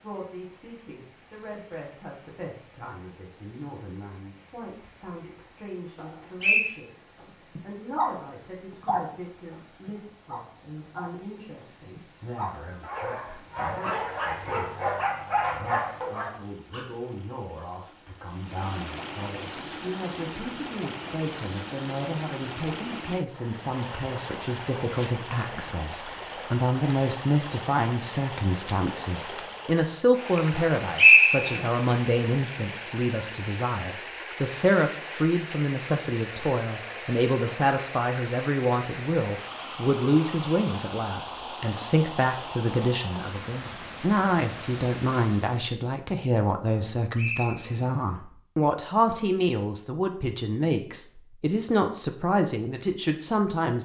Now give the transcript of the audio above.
Broadly speaking, the redbreast has the best time of it in northern lands. White found it strangely ferocious, and another writer described it as listless and uninteresting. Never little Nor asked to come down and follow. You have repeatedly spoken of the murder having taken place in some place which is difficult of access, and under most mystifying circumstances. In a silkworm paradise, such as our mundane instincts lead us to desire, the seraph, freed from the necessity of toil, and able to satisfy his every want at will, would lose his wings at last, and sink back to the condition of a bird. Now, if you don't mind, I should like to hear what those circumstances are. What hearty meals the wood-pigeon makes. It is not surprising that it should sometimes